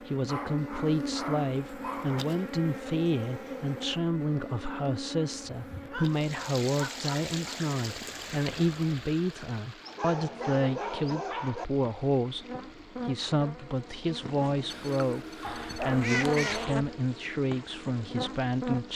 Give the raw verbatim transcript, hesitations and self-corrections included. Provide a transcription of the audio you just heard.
He was a complete slave, and went in fear and trembling of her sister, who made her work day and night, and even beat her. Why did they kill the poor horse? He sobbed, but his voice broke, and the words came in shrieks from his panting